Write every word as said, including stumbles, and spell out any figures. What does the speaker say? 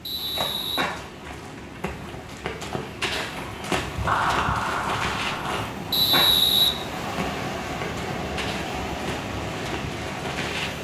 (no speech)